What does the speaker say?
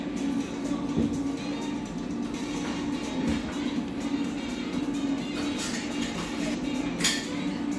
(no speech)